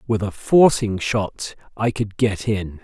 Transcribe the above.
With a forcing shot, I could get in.